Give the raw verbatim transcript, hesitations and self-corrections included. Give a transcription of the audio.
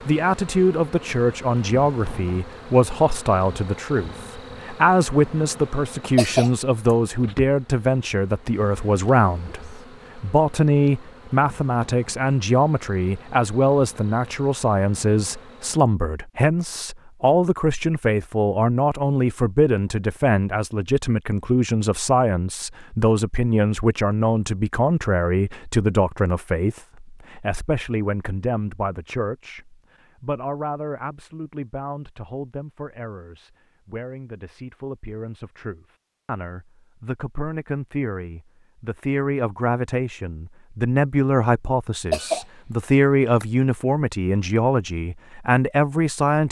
The attitude of the Church on geography was hostile to the truth, as witnessed the persecutions of those who dared to venture that the earth was round. Botany, mathematics, and geometry, as well as the natural sciences, slumbered. Hence, all the Christian faithful are not only forbidden to defend as legitimate conclusions of science those opinions which are known to be contrary to the doctrine of faith, especially when condemned by the Church, but are rather absolutely bound to hold them for errors, wearing the deceitful appearance of truth. The Copernican theory, the theory of gravitation, the nebular hypothesis, the theory of uniformity in geology, and every scientific